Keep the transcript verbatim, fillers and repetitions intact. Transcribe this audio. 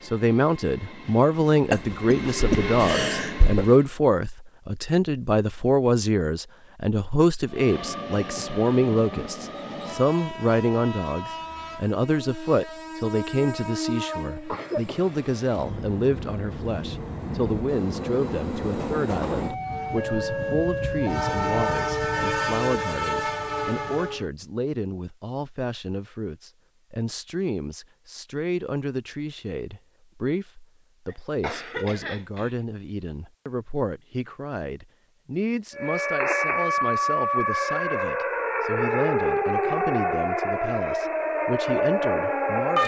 So they mounted, marvelling at the greatness of the dogs, and rode forth, attended by the four Wazirs and a host of apes like swarming locusts, some riding on dogs, and others afoot, till they came to the seashore. They killed the gazelle and lived on her flesh, till the winds drove them to a third island, which was full of trees and waters, with flower gardens, and orchards laden with all fashion of fruits, and streams strayed under the tree shade. Brief, the place was a Garden of Eden. The report, he cried, "Needs must I solace myself with a sight of it." So he landed and accompanied them to the palace, which he entered, marveling.